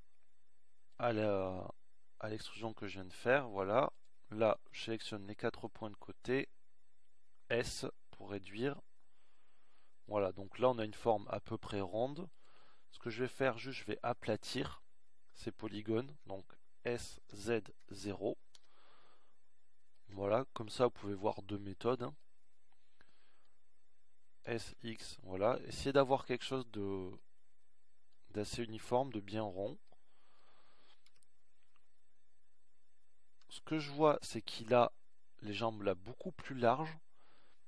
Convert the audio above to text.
à l'extrusion que je viens de faire. Voilà, là je sélectionne les 4 points de côté, S pour réduire. Voilà, donc là on a une forme à peu près ronde. Ce que je vais faire, juste je vais aplatir ces polygones, donc SZ0. Voilà, comme ça vous pouvez voir 2 méthodes, hein. SX, voilà, essayez d'avoir quelque chose d'assez uniforme, de bien rond. Ce que je vois, c'est qu'il a les jambes là beaucoup plus larges.